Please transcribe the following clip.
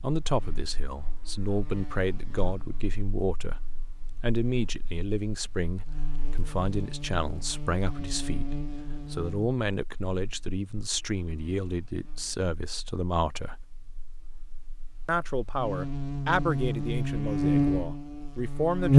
On the top of this hill, St. Alban prayed that God would give him water, and immediately a living spring, confined in its channel, sprang up at his feet, so that all men acknowledged that even the stream had yielded its service to the martyr. Natural power abrogated the ancient Mosaic law, reformed the